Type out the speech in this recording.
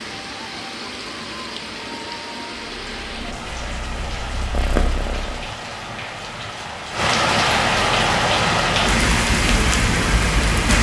(no speech)